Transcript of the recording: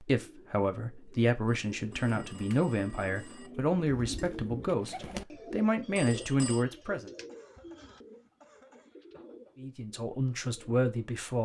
If, however, the apparition should turn out to be no vampire, but only a respectable ghost, they might manage to endure its presence. Obedient or untrustworthy before